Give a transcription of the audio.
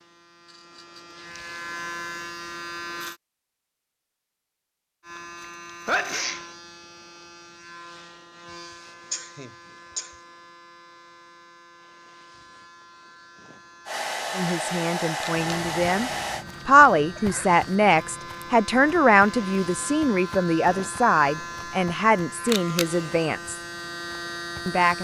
In his hand and pointing to them. Polly, who sat next, had turned around to view the scenery from the other side and hadn't seen his advance. Back